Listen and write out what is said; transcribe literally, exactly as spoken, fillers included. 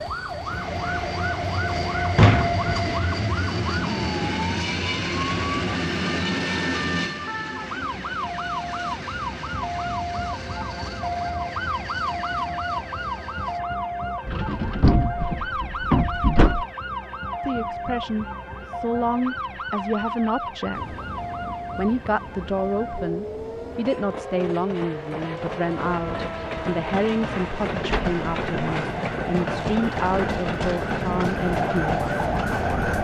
Expression, so long as you have an object. When he got the door open, he did not stay long in the room, but ran out, and the herrings and pottage came after him, and it streamed out over both farm and field.